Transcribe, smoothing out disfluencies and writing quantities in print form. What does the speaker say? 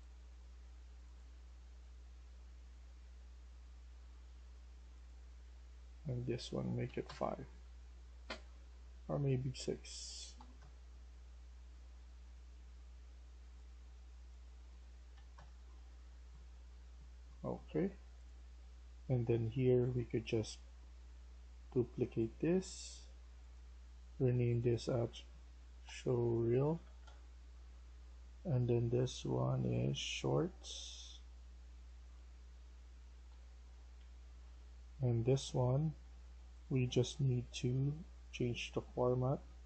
And this one, make it 5. Or maybe 6. Okay. And then here we could just duplicate this, rename this as show reel, and then this one is shorts, and this one we just need to change the format